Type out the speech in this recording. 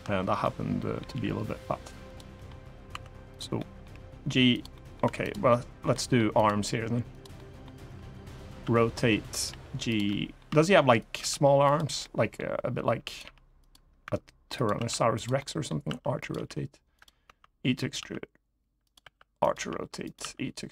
and I happened to be a little bit fat. So G, okay, well, let's do arms here then. Rotate G. Does he have like small arms? Like a bit like a Tyrannosaurus Rex or something? R to rotate. E to extrude. R to rotate. E to